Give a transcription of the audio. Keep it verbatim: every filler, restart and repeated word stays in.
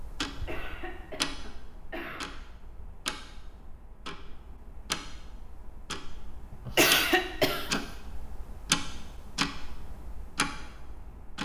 (no speech)